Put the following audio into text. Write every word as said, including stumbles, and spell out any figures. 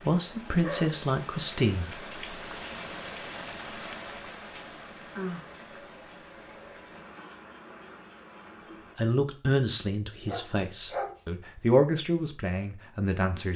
Was the princess like Christine? Oh. I looked earnestly into his face. The orchestra was playing and the dancers